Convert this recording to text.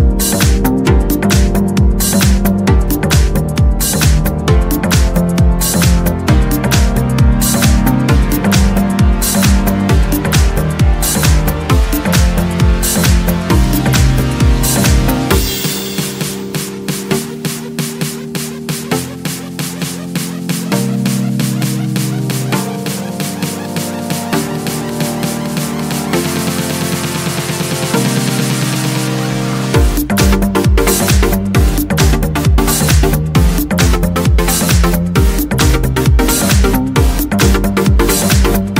(no speech)